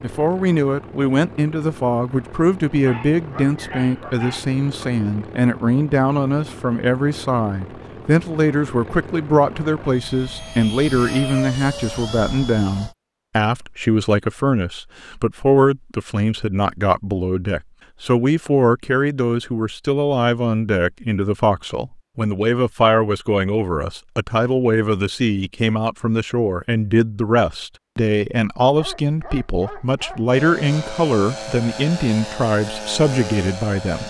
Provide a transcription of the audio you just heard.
Before we knew it, we went into the fog, which proved to be a big, dense bank of the same sand, and it rained down on us from every side. Ventilators were quickly brought to their places, and later even the hatches were battened down. Aft, she was like a furnace, but forward, the flames had not got below deck. So we four carried those who were still alive on deck into the forecastle. When the wave of fire was going over us, a tidal wave of the sea came out from the shore and did the rest. They, an olive-skinned people, much lighter in color than the Indian tribes subjugated by them.